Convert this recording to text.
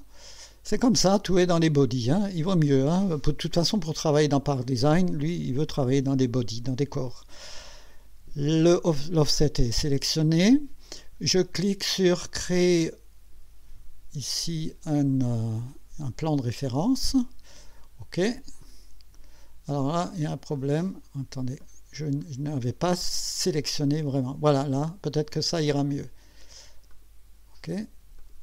C'est comme ça, tout est dans les bodies. Hein. Il vaut mieux. Hein. De toute façon, pour travailler dans Power Design, lui, il veut travailler dans des bodies, dans des corps. L'offset est sélectionné. Je clique sur créer ici un plan de référence. OK. Alors là, il y a un problème. Attendez, je n'avais pas sélectionné vraiment. Voilà, là, peut-être que ça ira mieux. OK.